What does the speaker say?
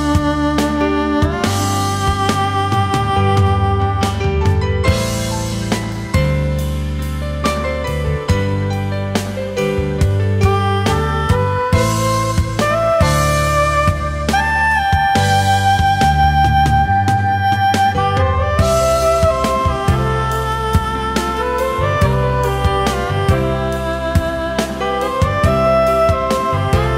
(no speech)